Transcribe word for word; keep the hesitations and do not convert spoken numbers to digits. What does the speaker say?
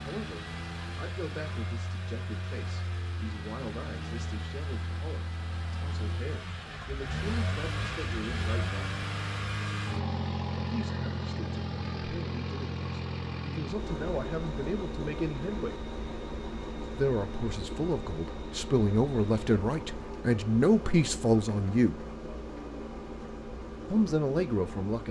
However, I'd go back with this dejected face, these wild eyes, this disheveled collar, tousled hair, in the truly presence that you're in right now. Please have the states of my really did it best, because up to now I haven't been able to make any headway. There are purses full of gold, spilling over left and right, and no peace falls on you. Holmes and Allegro from Luck